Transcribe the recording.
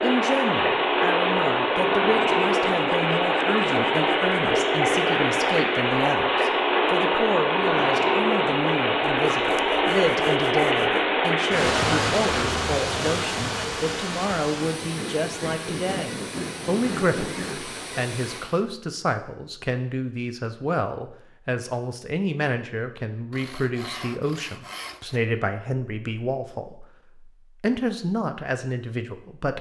In general, I remarked that the rich must have been more urgent and earnest in seeking escape than the others, for the poor realized only the near invisible, lived in today, and cherished the always false notion that tomorrow would be just like today. Only Griffin and his close disciples can do these as well as almost any manager can reproduce the ocean, originated by Henry B. Walthall. Enters not as an individual, but